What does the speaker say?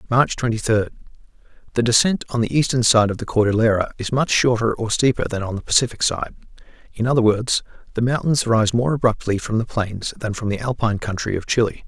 March 23rd. The descent on the eastern side of the Cordillera is much shorter or steeper than on the Pacific side. In other words, the mountains rise more abruptly from the plains than from the alpine country of Chile.